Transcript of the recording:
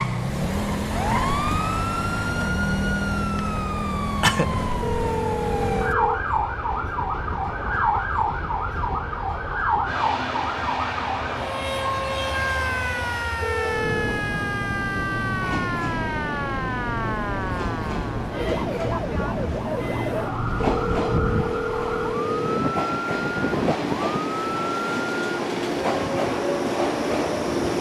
(no speech)